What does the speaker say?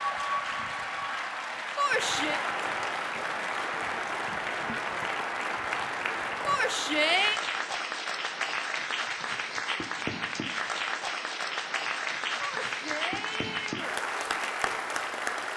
Horseshit. Horseshit.